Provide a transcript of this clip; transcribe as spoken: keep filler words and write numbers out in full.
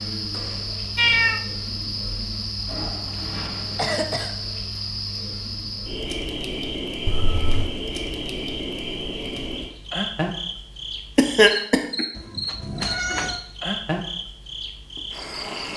Huh?